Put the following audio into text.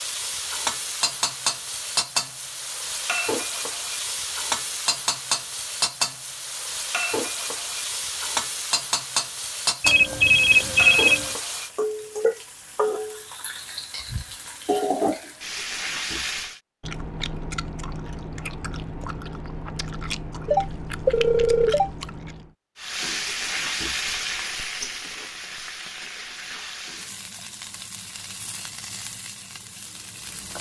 (no speech)